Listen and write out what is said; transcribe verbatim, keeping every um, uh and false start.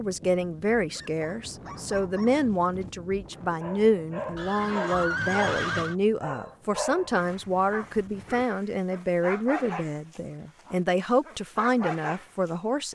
was getting very scarce, so the men wanted to reach by noon a long, low valley they knew of, for sometimes water could be found in a buried riverbed there, and they hoped to find enough for the horses.